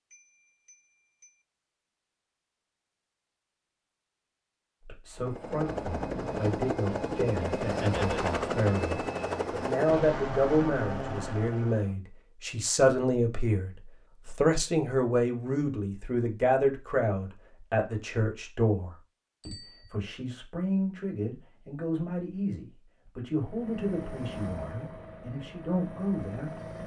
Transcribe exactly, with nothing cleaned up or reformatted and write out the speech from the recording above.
So frightened, I did not dare to enter her firmly. But now that the double marriage was nearly made, she suddenly appeared, thrusting her way rudely through the gathered crowd at the church door. For she's spring-triggered and goes mighty easy, but you hold her to the place you are, and if she don't go there,